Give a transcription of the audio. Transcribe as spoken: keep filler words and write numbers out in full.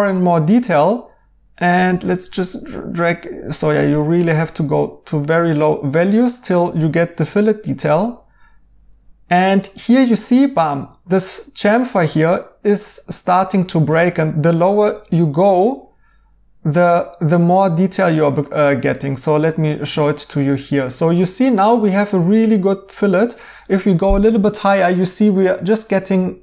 in more detail, and let's just drag. So yeah, you really have to go to very low values till you get the fillet detail. And here you see, bam, this chamfer here is starting to break, and the lower you go, the the more detail you're uh, getting. So let me show it to you here. So you see now we have a really good fillet. If we go a little bit higher, you see we are just getting